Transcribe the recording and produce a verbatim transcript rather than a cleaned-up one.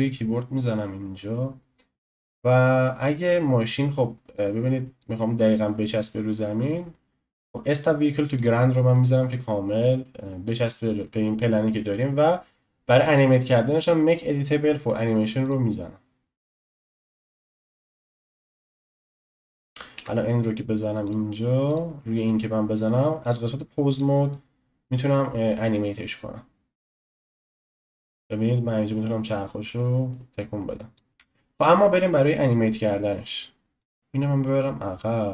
کیبورد میزنم اینجا و اگه ماشین خب ببینید میخوام دقیقاً بچسبه رو زمین، خب استاب ویکل تو گرند رو من میذارم که کامل بچسبه به این پلنی که داریم و برای انیمیت کردنش هم میک ادیتابل فور انیمیشن رو میزنم. حالا این رو که بزنم اینجا، روی این که من بزنم از قسمت پوز مود میتونم انیمیتش کنم. ببینید من اینجا میتونم چرخش رو تکون بدم. خب اما بریم برای انیمیت کردنش. اینو من ببرم عقب.